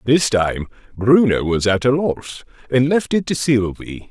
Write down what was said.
This time, Bruno was at a loss and left it to Sylvie.